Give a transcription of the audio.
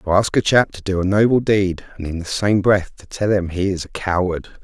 Or ask a chap to do a noble deed, and in the same breath to tell him he is a coward.